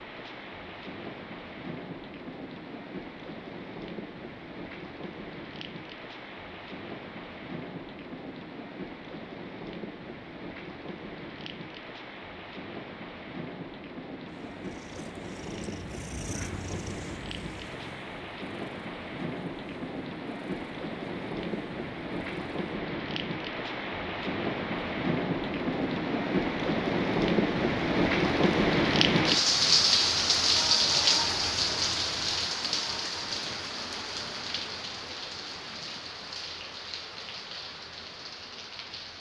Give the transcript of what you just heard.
(no speech)